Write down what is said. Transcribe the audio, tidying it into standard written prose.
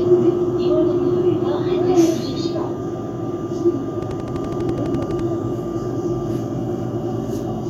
(no speech)